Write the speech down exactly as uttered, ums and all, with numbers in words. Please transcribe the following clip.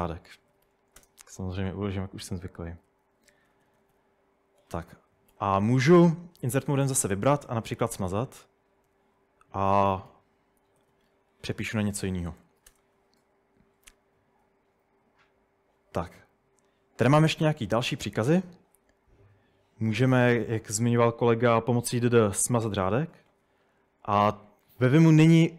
Řádek. Samozřejmě uložím, jak už jsem zvyklý. Tak. A můžu insert modem zase vybrat a například smazat. A přepíšu na něco jiného. Tak. Tady máme ještě nějaké další příkazy. Můžeme, jak zmiňoval kolega, pomocí dd smazat řádek. A ve Vimu není